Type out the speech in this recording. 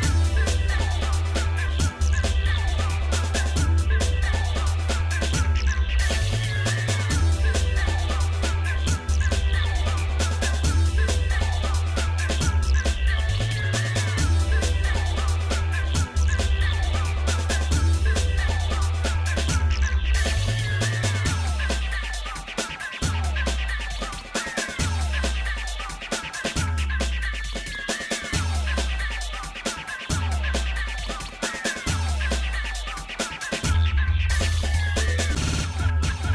(no speech)